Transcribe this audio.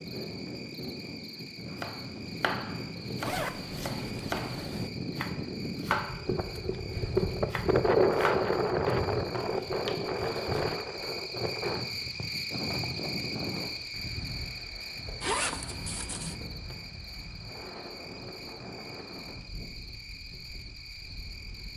(no speech)